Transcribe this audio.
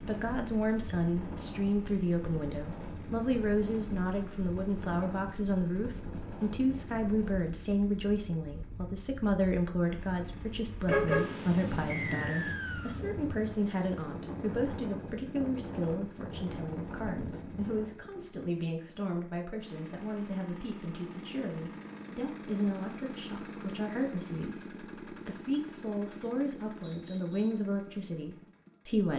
But God's warm sun streamed through the open window. Lovely roses nodded from the wooden flower boxes on the roof, and 2 sky-blue birds sang rejoicingly, while the sick mother implored God's richest blessings on her pious daughter. A certain person had an aunt who boasted of particular skill in fortune-telling with cards, and who was constantly being stormed by persons that wanted to have a peep into futurity. Death is an electric shock which our heart receives. The freed soul soars upwards on the wings of electricity. T. Wet.